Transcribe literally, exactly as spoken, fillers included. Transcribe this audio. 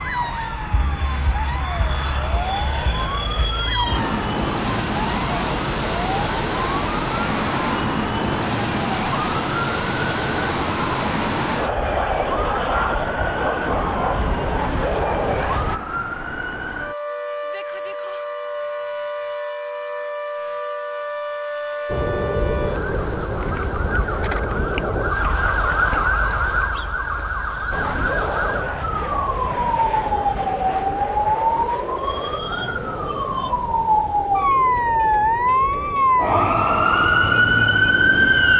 (no speech)